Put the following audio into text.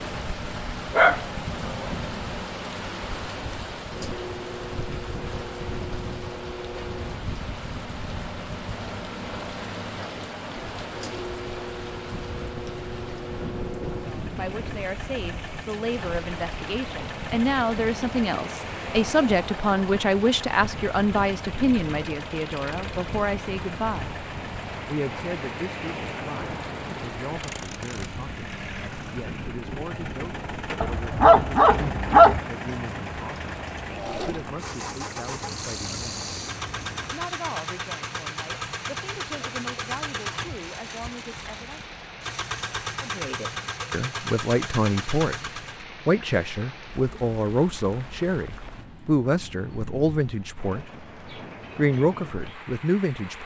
By which they are saved the labor of investigation. And now there is something else, a subject upon which I wish to ask your unbiased opinion, my dear Theodora, before I say goodbye. We have said that this group of tribes is relatively very popular, yet it is warranted noting that over 100% has humans been possible. We could have much as 8,000 sighted humans. Not at all, rejoined Thorndyke. The fingerprint is a most valuable clue as long as it's evidential. With light tawny port, white Cheshire with Oloroso sherry, blue Leicester with old vintage port, green Roquefort with new vintage